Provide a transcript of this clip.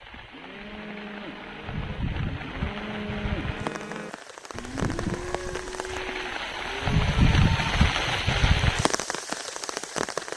(no speech)